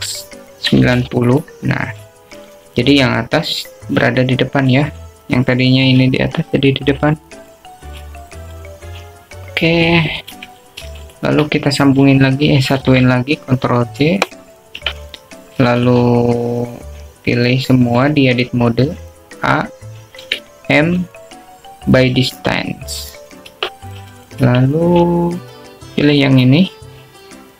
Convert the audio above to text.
90. Nah, jadi yang atas berada di depan ya. Yang tadinya ini di atas jadi di depan. Oke. Lalu kita sambungin lagi, satuin lagi, Ctrl C. Lalu pilih semua di edit mode, A, M by distance. Lalu pilih yang ini,